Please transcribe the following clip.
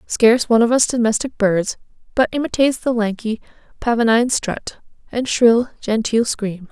scarce one of us domestic birds, but imitates the lanky Pavonine strut and shrill, genteel scream.